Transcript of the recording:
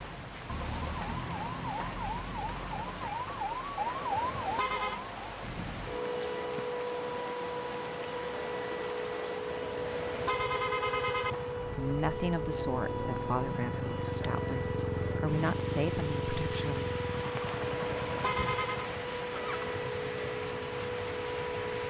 Nothing of the sort, said Father Van stoutly. Are we not safe under the protection of...